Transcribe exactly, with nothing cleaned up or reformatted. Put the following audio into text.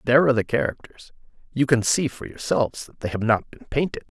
There are the characters. You can see for yourselves that they have not been painted.